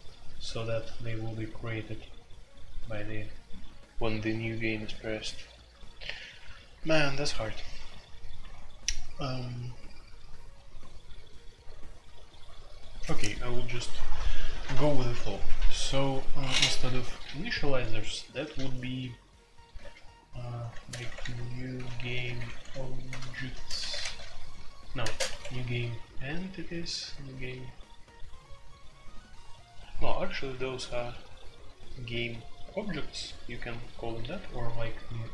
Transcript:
so that they will be created by when the new game is pressed. Man, that's hard. Okay, I will just go with the flow. So instead of initializers, that would be make new game objects. No, new game entities, new game. Well, actually those are game objects, you can call them that, or like new